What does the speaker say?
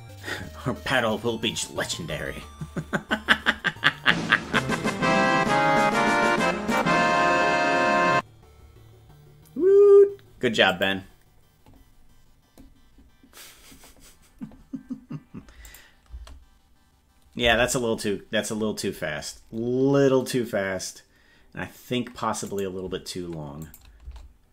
Our battle will be legendary. Woo! Good job, Ben. Yeah, that's a little too fast. Little too fast. And I think possibly a little bit too long.